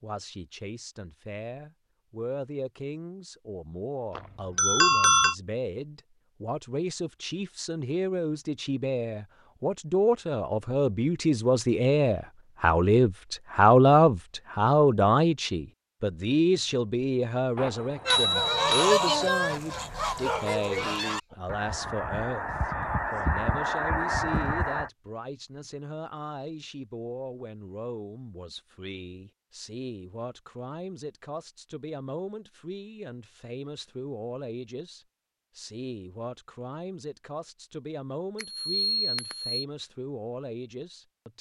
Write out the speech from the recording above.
Was she chaste and fair? Worthy a king's, or more a Roman's bed? What race of chiefs and heroes did she bear? What daughter of her beauties was the heir? How lived, how loved, how died she? But these shall be her resurrection, all beside decay. Alas for earth, for never shall we see that brightness in her eyes she bore when Rome was free. See what crimes it costs to be a moment free and famous through all ages. See what crimes it costs to be a moment free and famous through all ages.